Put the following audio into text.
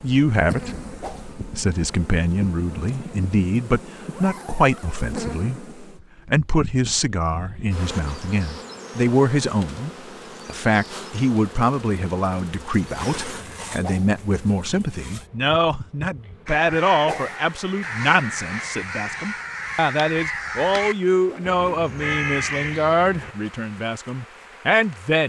"You have it," said his companion rudely, indeed, but not quite offensively, and put his cigar in his mouth again. They were his own, a fact he would probably have allowed to creep out had they met with more sympathy. "No, not bad at all for absolute nonsense," said Bascom. "That is all you know of me, Miss Lingard," returned Bascom. "And then